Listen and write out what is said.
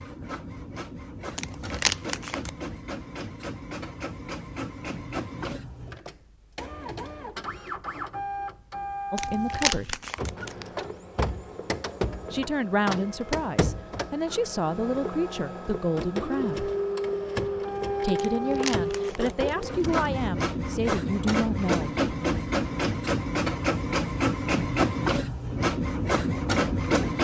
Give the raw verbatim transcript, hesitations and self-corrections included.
In the cupboard. She turned round in surprise, and then she saw the little creature, the golden crown. "Take it in your hand, but if they ask you who I am, say that you do not know."